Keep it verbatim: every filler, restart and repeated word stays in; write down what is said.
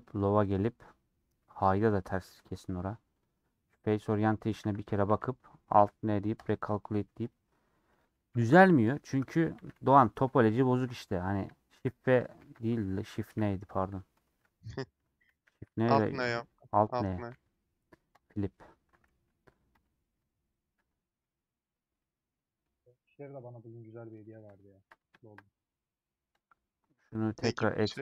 Lova gelip High'da da ters kesin ora. Face Orientation'a bir kere bakıp alt ne deyip recalculate deyip düzelmiyor. Çünkü Doğan topoloji bozuk işte. Hani shift ve değil shift neydi pardon. Shift neydi? Alt ne ya? Alt, alt ne? ne? Flip. Şer de bana bugün güzel bir hediye verdi ya. Oldu. Şunu tekrar